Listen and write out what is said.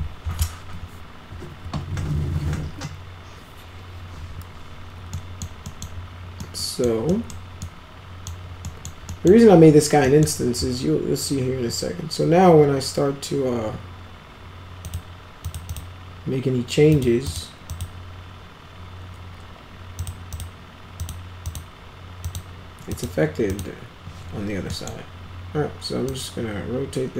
So the reason I made this guy an instance is you'll see here in a second. So now when I start to make any changes, it's affected on the other side. Alright, so I'm just gonna rotate this.